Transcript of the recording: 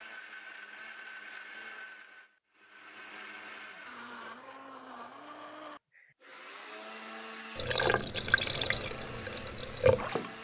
(no speech)